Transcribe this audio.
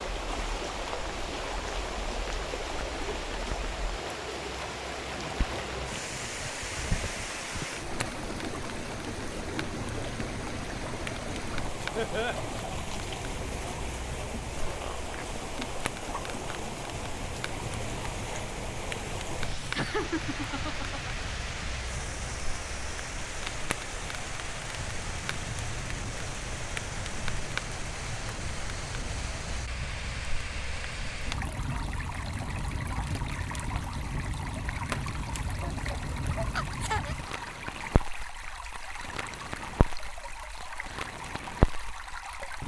(no speech)